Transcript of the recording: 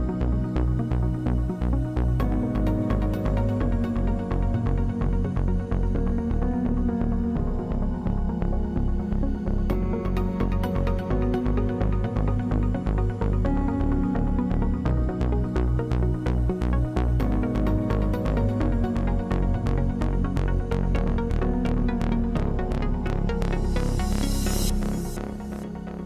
(no speech)